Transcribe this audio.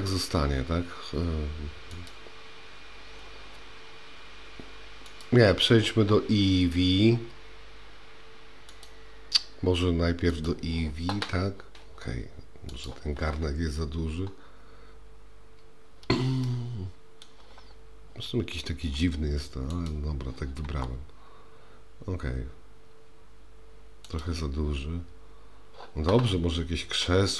zostanie, tak? Nie, przejdźmy do Eevee. Może najpierw do Eevee, tak? Okej, może ten garnek jest za duży. Zresztą jakiś taki dziwny jest to, ale dobra, tak wybrałem. Okej. Trochę za duży. No dobrze, może jakieś krzesło.